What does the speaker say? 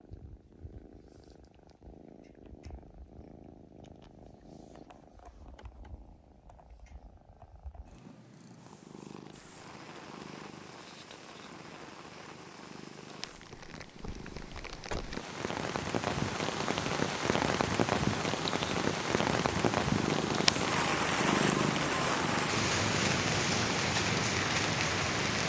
(no speech)